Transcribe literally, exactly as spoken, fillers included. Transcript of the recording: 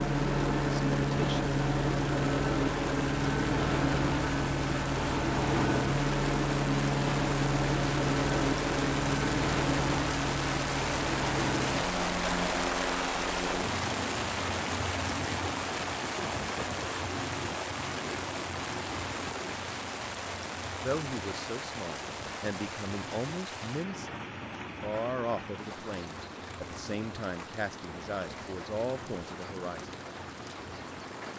It's meditation. Though he was so small, and becoming almost mincing, far off over the plains, at the same time casting his eyes towards all points of the horizon.